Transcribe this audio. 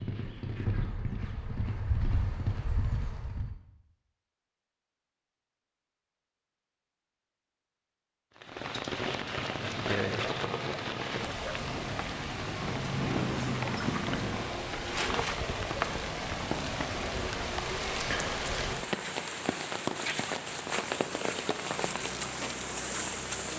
Yeah.